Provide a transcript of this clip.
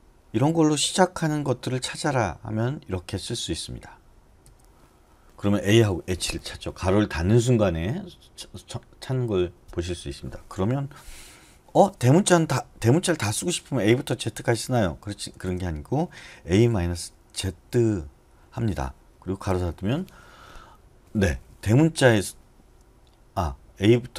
이런 걸로 시작하는 것들을 찾아라 하면 이렇게 쓸 수 있습니다. 그러면 A하고 H를 찾죠. 가로를 닫는 순간에 찾는 걸 보실 수 있습니다. 그러면 대문자를 다 쓰고 싶으면 A부터 Z까지 쓰나요? 그런 게 아니고 A-Z 합니다. 그리고 가로 닫으면 네, 대문자에서 A부터